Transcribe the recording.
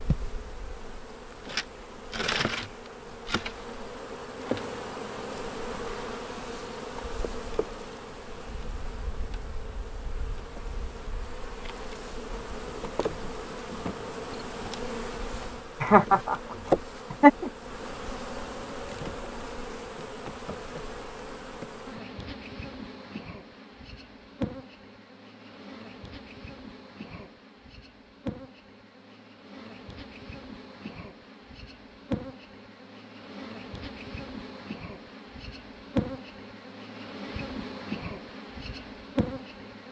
(no speech)